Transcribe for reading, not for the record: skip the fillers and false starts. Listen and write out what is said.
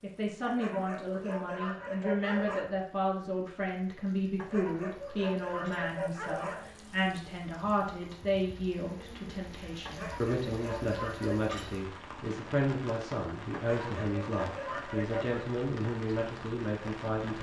If they suddenly want a little money and remember that their father's old friend can be befooled, being an old man himself, and tender-hearted, they yield to temptation. Remitting this letter to your Majesty is a friend of my son, who owes to him his life. He is a gentleman in whom your Majesty may confide in